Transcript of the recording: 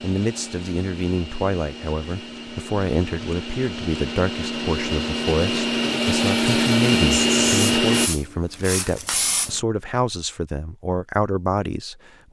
In the midst of the intervening twilight, however, before I entered what appeared to be the darkest portion of the forest, I saw a country maiden coming towards me from its very depths, a sort of houses for them, or outer bodies,